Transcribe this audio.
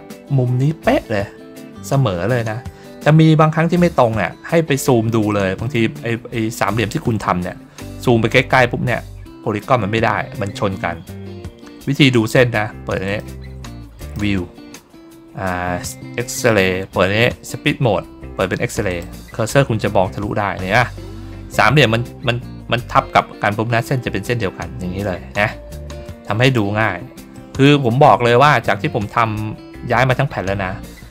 มุมนี้เป๊ะเลยเสมอเลยนะแต่มีบางครั้งที่ไม่ตรงเนี่ยให้ไปซูมดูเลยบางทีไอ้สามเหลี่ยมที่คุณทำเนี่ยซูมไปใกล้ๆปุ๊บเนี่ยโพลีกอนมันไม่ได้มันชนกันวิธีดูเส้นนะเปิดอันนี้วิวเอ็กซเรย์เปิดอันนี้สปีดโหมดเปิดเป็นเอ็กซเรย์เคอร์เซอร์คุณจะมองทะลุได้เนี่ยสามเหลี่ยมมันทับกับการปุ๊บนะเส้นจะเป็นเส้นเดียวกันอย่างนี้เลยนะทำให้ดูง่ายคือผมบอกเลยว่าจากที่ผมทำย้ายมาทั้งแผ่นแล้วนะ